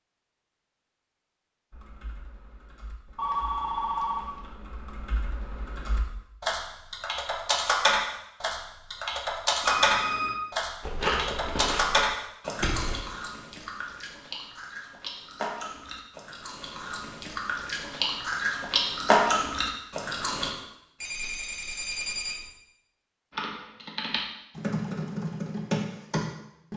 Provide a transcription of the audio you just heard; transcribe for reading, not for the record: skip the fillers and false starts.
(no speech)